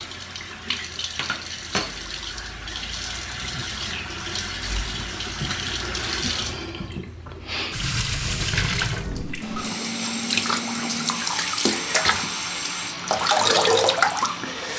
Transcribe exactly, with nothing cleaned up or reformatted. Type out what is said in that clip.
(no speech)